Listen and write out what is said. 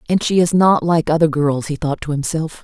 And she is not like other girls, he thought to himself.